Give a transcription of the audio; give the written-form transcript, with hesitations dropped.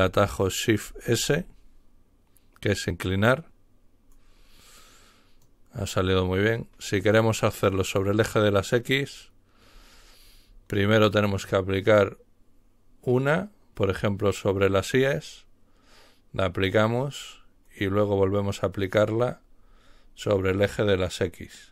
Atajo Shift S, que es inclinar. Ha salido muy bien. Si queremos hacerlo sobre el eje de las X, primero tenemos que aplicar una, por ejemplo sobre las Y's, la aplicamos y luego volvemos a aplicarla sobre el eje de las X.